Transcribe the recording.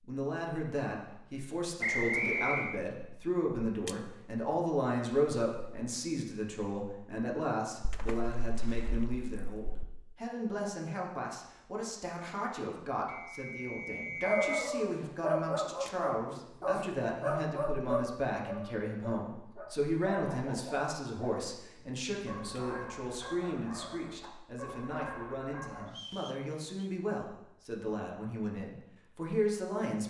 When the lad heard that, he forced the troll to get out of bed, threw open the door, and all the lions rose up and seized the troll, and at last the lad had to make them leave their hold. "Heaven bless and help us! What a stout heart you have got," said the old dame. "Don't you see we have got amongst trolls?" After that, he had to put him on his back and carry him home. So he ran with him as fast as a horse, and shook him so that the troll screamed and screeched, as if a knife were run into him. "Mother, you'll soon be well," said the lad when he went in, "for here's the lion's